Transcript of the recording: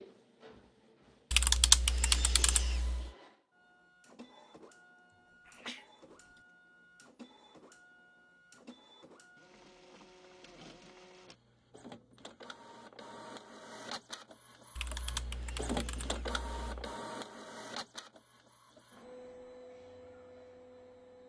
(no speech)